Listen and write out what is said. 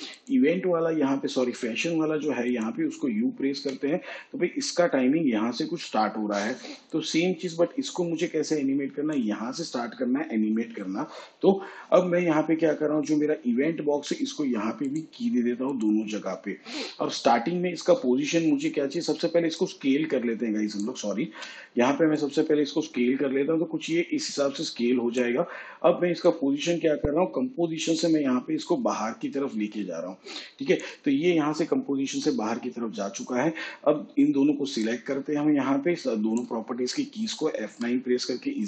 Event वाला यहाँ पे फैशन वाला जो है यहाँ पे उसको यू प्रेस करते हैं तो भाई इसका टाइमिंग यहाँ से कुछ स्टार्ट हो रहा है। तो सेम चीज बट इसको मुझे कैसे एनिमेट करना है, यहाँ से स्टार्ट करना है एनिमेट करना। तो अब मैं यहाँ पे क्या कर रहा हूँ, जो मेरा इवेंट बॉक्स है इसको यहाँ पे भी की दे देता हूँ दोनों जगह पे। और स्टार्टिंग में इसका पोजिशन मुझे क्या चाहिए, सबसे पहले इसको स्केल कर लेते हैं गाइस हम लोग, सॉरी यहाँ पे मैं सबसे पहले इसको स्केल कर लेता हूँ तो कुछ ये इस हिसाब से स्केल हो जाएगा। अब मैं इसका पोजीशन क्या कर रहा हूँ, कंपोजिशन से मैं यहाँ पे इसको बाहर की तरफ लेके जा रहा हूँ, ठीक है। तो ये यहाँ से कंपोजिशन से बाहर की तरफ जा चुका है। अब इन दोनों को सिलेक्ट करते हैं हम यहाँ पे, दोनों प्रॉपर्टीज की कीज को F9 प्रेस करके